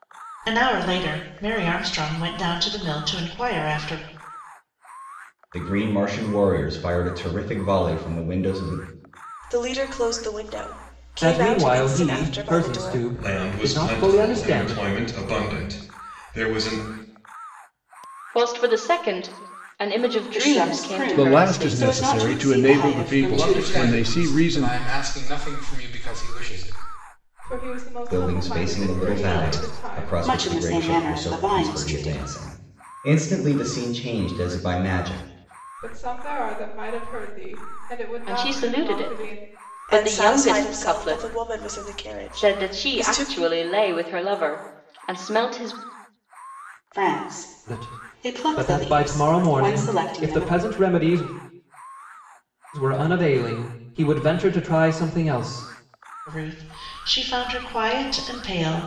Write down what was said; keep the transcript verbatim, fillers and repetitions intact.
An hour later, Mary Armstrong went down to the mill to inquire after... The Green Martian warriors fired a terrific volley from the windows of the... The leader closed the window. That meanwhile he, Percy-Stube, land was not fully understandable. Employment abundant. There was an... Whilst for the second, an image of dreams came to her. The last is necessary to enable the people, when they see reason... I am asking nothing from you because he wishes it. Buildings facing the little valley, across which the great ship was so peacefully advancing. Instantly the scene changed as if by magic. But some there are that might have heard thee, and it would not... And she saluted it. But the youngest couplet the woman was in the carriage. Said that she actually lay with her lover, and smelt his... France. But that by tomorrow morning, if the peasant remedies were unavailing, he would venture to try something else. Ruth. She found her quiet and pale,